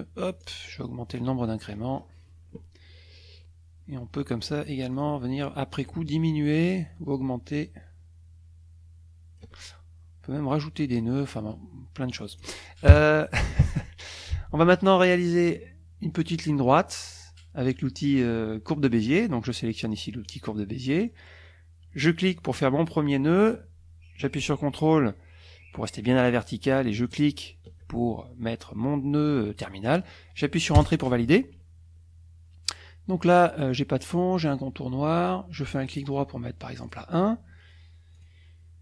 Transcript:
Hop, je vais augmenter le nombre d'incréments. Et on peut comme ça également venir après coup diminuer ou augmenter. On peut même rajouter des nœuds, enfin bon, plein de choses. On va maintenant réaliser une petite ligne droite avec l'outil courbe de Bézier. Donc je sélectionne ici l'outil courbe de Bézier. Je clique pour faire mon premier nœud. J'appuie sur CTRL pour rester bien à la verticale et je clique pour mettre mon nœud terminal. J'appuie sur Entrée pour valider. Donc là, j'ai pas de fond, j'ai un contour noir. Je fais un clic droit pour mettre par exemple à 1.